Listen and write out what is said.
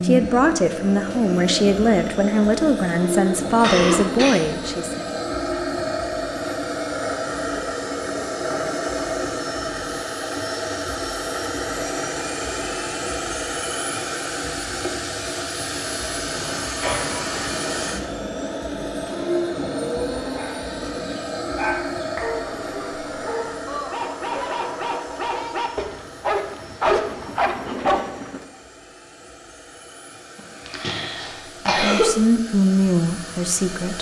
She had brought it from the home where she had lived when her little grandson's father was a boy, she said. The person who knew her secret